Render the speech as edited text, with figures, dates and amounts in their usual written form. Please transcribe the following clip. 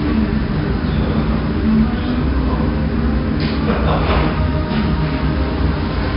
(no speech)